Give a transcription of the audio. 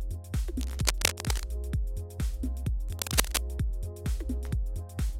(no speech)